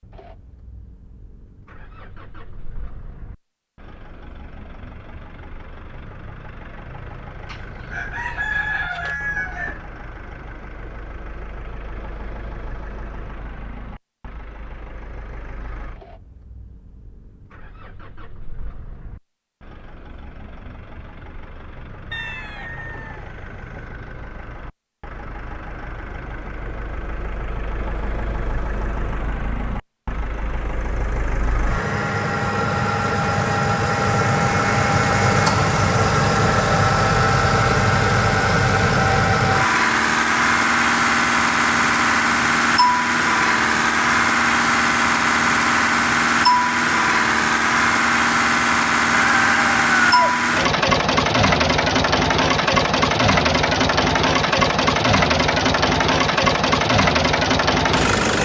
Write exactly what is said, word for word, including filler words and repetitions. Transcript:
(no speech)